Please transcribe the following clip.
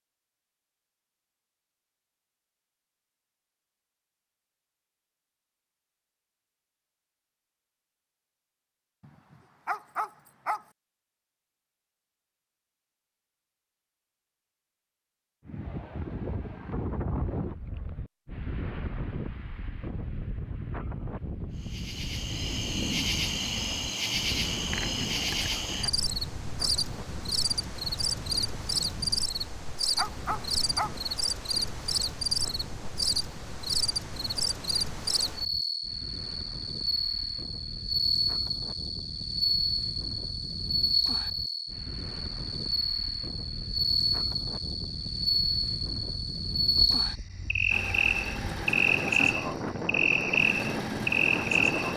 (no speech)